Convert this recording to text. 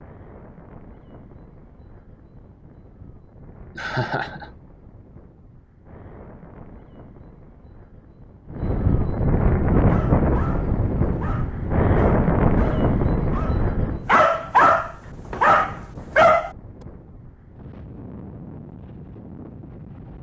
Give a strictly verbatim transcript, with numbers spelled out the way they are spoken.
(no speech)